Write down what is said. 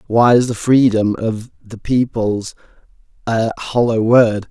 Why is the freedom of the people's a hollow word?